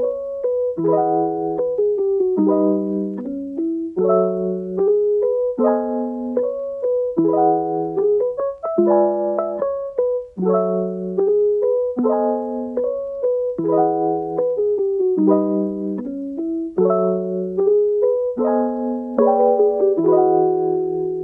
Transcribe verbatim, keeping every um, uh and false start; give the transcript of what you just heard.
(no speech)